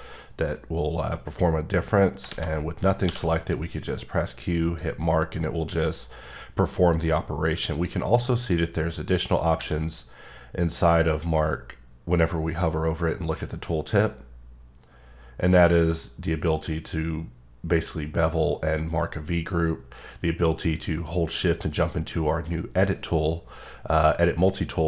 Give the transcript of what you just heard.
that will perform a difference. And with nothing selected, we could just press Q, hit mark, and it will just perform the operation. We can also see that there's additional options inside of mark whenever we hover over it and look at the tooltip. And that is the ability to basically bevel and mark a V group, the ability to hold shift and jump into our new edit tool, edit multi-tool.